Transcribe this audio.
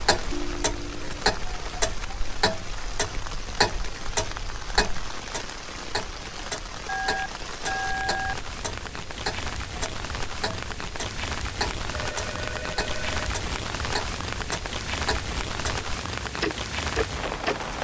(no speech)